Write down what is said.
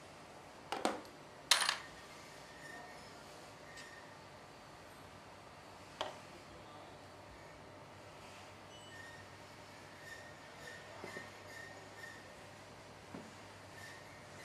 (no speech)